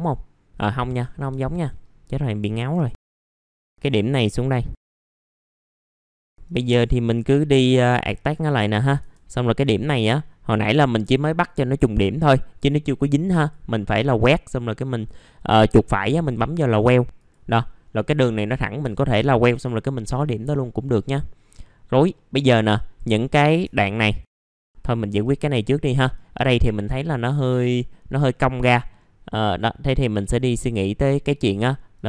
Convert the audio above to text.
không? Không nha, nó không giống nha. Chết rồi, bị ngáo rồi. Cái điểm này xuống đây. Bây giờ thì mình cứ đi attack nó lại nè ha. Xong rồi cái điểm này á, hồi nãy là mình chỉ mới bắt cho nó trùng điểm thôi, chứ nó chưa có dính ha. Mình phải là quét, xong rồi cái mình chuột phải á, mình bấm vào là queo. Đó, rồi cái đường này nó thẳng, mình có thể là queo xong rồi cái mình xóa điểm đó luôn cũng được nha. Rồi, bây giờ nè, những cái đoạn này. Thôi mình giải quyết cái này trước đi ha. Ở đây thì mình thấy là nó hơi cong ra. Đó, thế thì mình sẽ đi suy nghĩ tới cái chuyện á, là